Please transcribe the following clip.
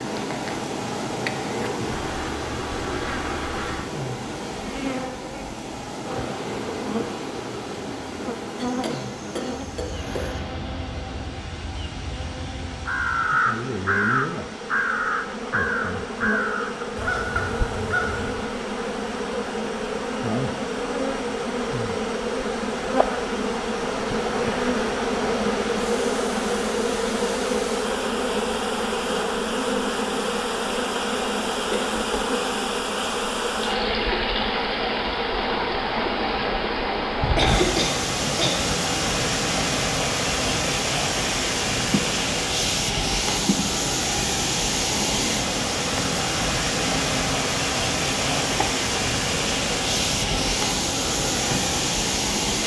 (no speech)